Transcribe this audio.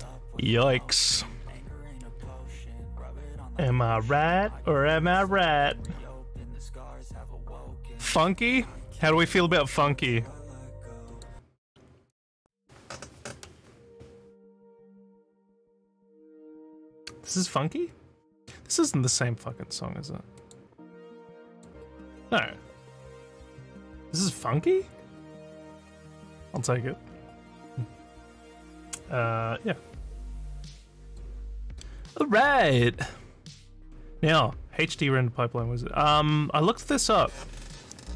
Yikes. Am I right or am I right? Funky? How do we feel about Funky? This is Funky? This isn't the same fucking song, is it? No. This is Funky? I'll take it. Yeah. Alright. Now, HD render pipeline was it? I looked this up.